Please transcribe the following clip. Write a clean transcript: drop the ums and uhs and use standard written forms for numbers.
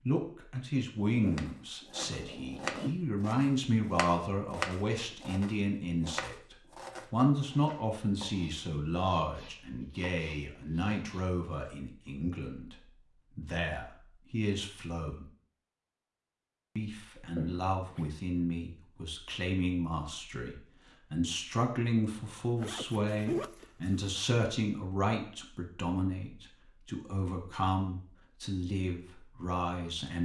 "Look at his wings," said he. "He reminds me rather of a West Indian insect. One does not often see so large and gay a night rover in England. There, he is flown." Grief and love within me was claiming mastery and struggling for full sway and asserting a right to predominate, to overcome, to live, rise and